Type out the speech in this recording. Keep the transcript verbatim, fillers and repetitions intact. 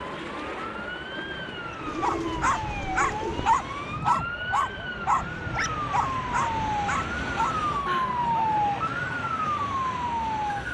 (no speech)